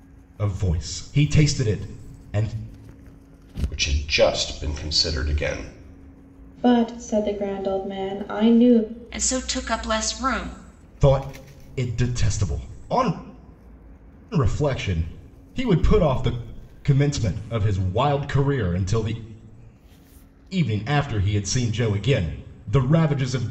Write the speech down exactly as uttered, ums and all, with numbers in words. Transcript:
A voice. He tasted it, and... which had just been considered again. But, said the grand old man, I knew... and so took up less room. Thought it detestable. On reflection, he would put off the commencement of his wild career until the evening after he had seen Joe again. The ravages of